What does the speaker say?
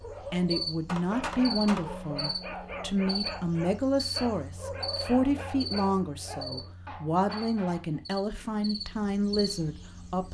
And it would not be wonderful to meet a megalosaurus 40 feet long or so, waddling like an elephantine lizard